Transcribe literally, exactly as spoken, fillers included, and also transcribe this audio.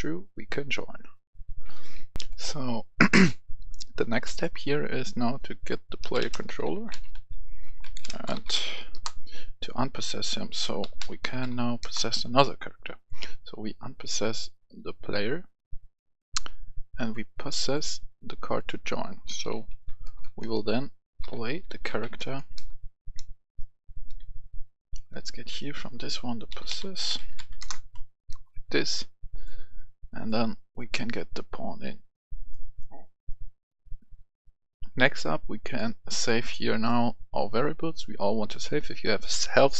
true, we can join. So the next step here is now to get the player controller and to unpossess him, so we can now possess another character. So we unpossess the player and we possess the card to join. So we will then play the character. Let's get here from this one the possess, this, and then we can get the pawn in. Next up, we can save here now our variables we all want to save. If you have a self